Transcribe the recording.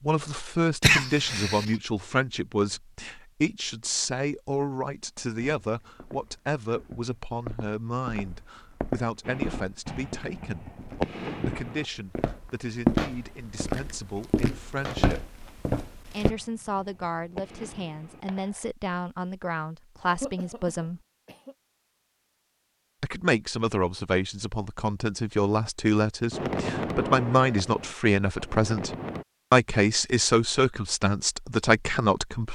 One of the first conditions of our mutual friendship was each should say or write to the other whatever was upon her mind, without any offence to be taken, a condition that is indeed indispensable in friendship. Anderson saw the guard lift his hands and then sit down on the ground, clasping his bosom. I could make some other observations upon the contents of your last 2 letters, but my mind is not free enough at present. My case is so circumstanced that I cannot complete